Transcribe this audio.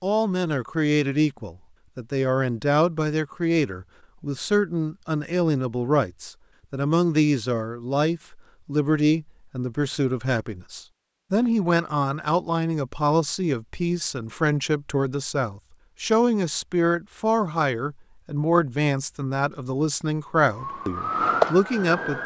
all men are created equal, that they are endowed by their Creator with certain unalienable rights, that among these are life, liberty, and the pursuit of happiness. Then he went on outlining a policy of peace and friendship toward the South, showing a spirit far higher and more advanced than that of the listening crowd. Looking up at